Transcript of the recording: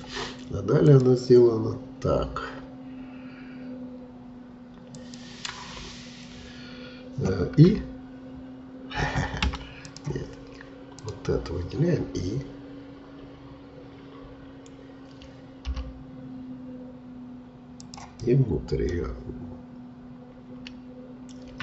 А далее она сделана так. И нет, вот это выделяем и внутрь ее.